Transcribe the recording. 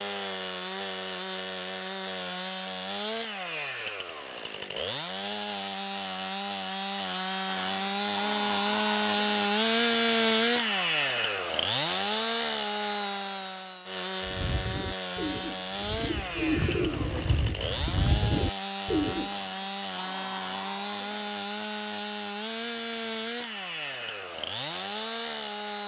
(no speech)